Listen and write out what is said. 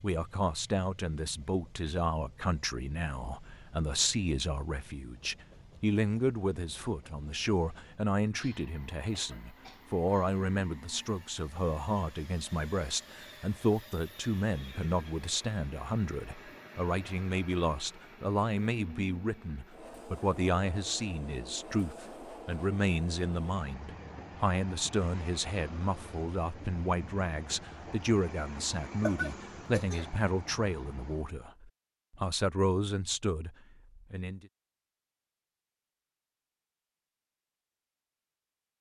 We are cast out, and this boat is our country now, and the sea is our refuge." He lingered with his foot on the shore, and I entreated him to hasten, for I remembered the strokes of her heart against my breast, and thought that 2 men cannot withstand 100. A writing may be lost, a lie may be written, but what the eye has seen is truth, and remains in the mind. High in the stern, his head muffled up in white rags, the Juragan sat moody, letting his paddle trail in the water. Arsat rose and stood, and ended.